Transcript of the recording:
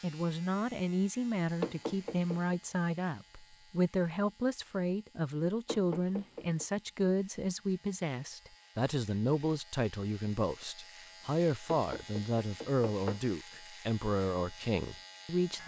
It was not an easy matter to keep them right side up, with their helpless freight of little children and such goods as we possessed. That is the noblest title you can boast, higher far than that of Earl or Duke, Emperor or King. Reach